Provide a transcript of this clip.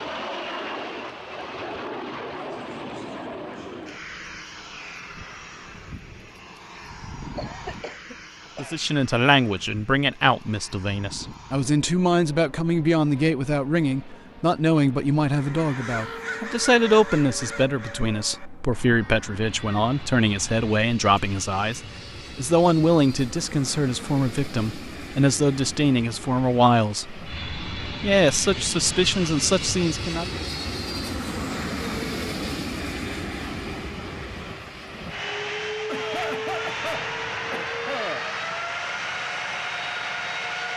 Position into language and bring it out, Mr. Venus. I was in two minds about coming beyond the gate without ringing, not knowing but you might have a dog about. I've decided openness is better between us, Porfiry Petrovich went on, turning his head away and dropping his eyes, as though unwilling to disconcert his former victim, and as though disdaining his former wiles. Yes, such suspicions and such scenes cannot be...